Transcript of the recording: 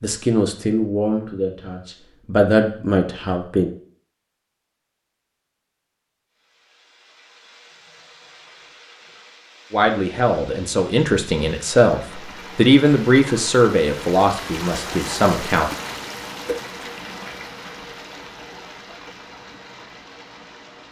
The skin was still warm to the touch, but that might have been. Widely held and so interesting in itself that even the briefest survey of philosophy must give some account.